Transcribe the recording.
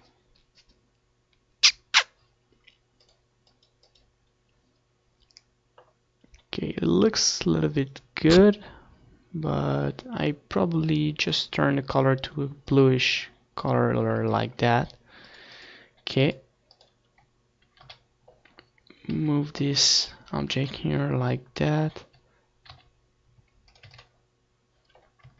Okay, it looks a little bit good, but I probably just turn the color to a bluish color like that. Okay, move this object here like that.